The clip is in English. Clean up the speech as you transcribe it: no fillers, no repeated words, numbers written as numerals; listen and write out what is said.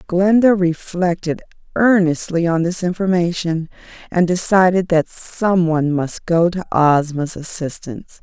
Glenda reflected earnestly on this information and decided that someone must go to Ozma's assistance.